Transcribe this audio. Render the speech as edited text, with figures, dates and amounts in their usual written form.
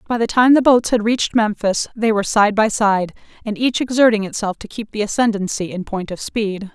By the time the boats had reached Memphis, they were side by side, and each exerting itself to keep the ascendancy in point of speed.